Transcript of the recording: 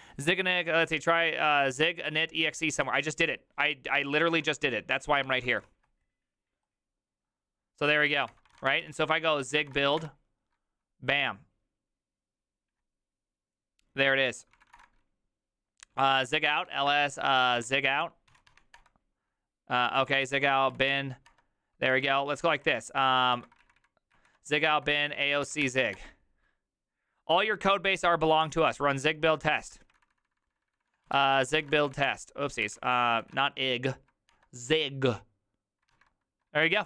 Ziganik, let's see, try Zig init exe somewhere. I just did it. I literally just did it. That's why I'm right here. So there we go, right? And so if I go Zig build, bam. There it is. Zig out, ls, zig out. Okay, zig out, bin. There we go. Let's go like this. Zig out, bin, AOC zig. All your code base belong to us. Run zig build test. Zig build test. Oopsies. Not ig. Zig. There you go.